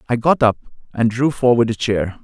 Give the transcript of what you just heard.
I got up and drew forward a chair.